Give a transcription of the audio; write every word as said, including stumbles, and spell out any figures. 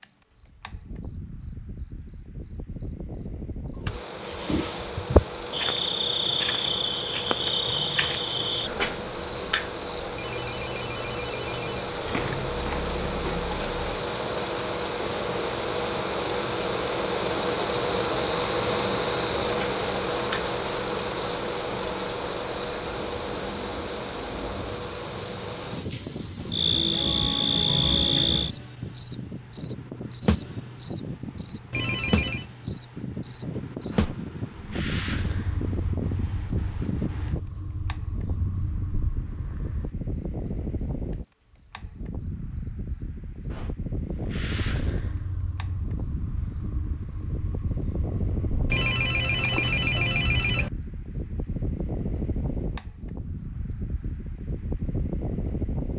(no speech)